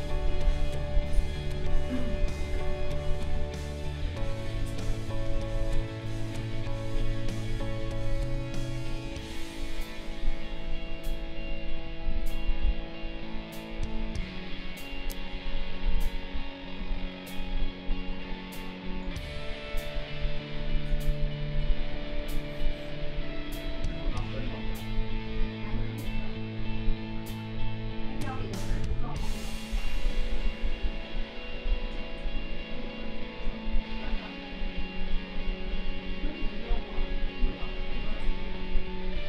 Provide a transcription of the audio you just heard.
(no speech)